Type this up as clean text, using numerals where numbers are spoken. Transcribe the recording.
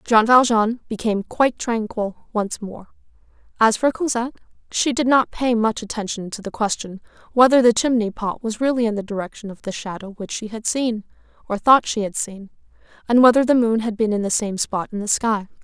Jean Valjean became quite tranquil once more. As for Cosette, she did not pay much attention to the question whether the chimney pot was really in the direction of the shadow which she had seen, or thought she had seen, and whether the moon had been in the same spot in the sky.